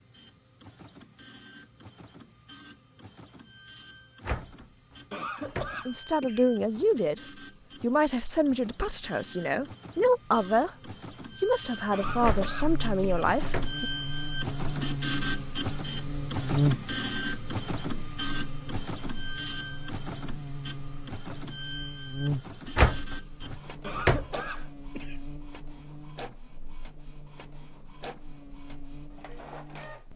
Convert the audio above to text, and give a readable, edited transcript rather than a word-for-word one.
Instead of doing as you did, you might have sent me to the post house, you know. No other. You must have had a father sometime in your life.